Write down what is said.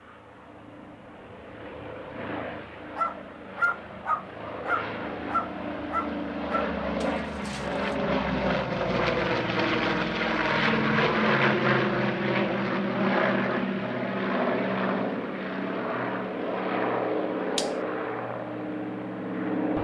(no speech)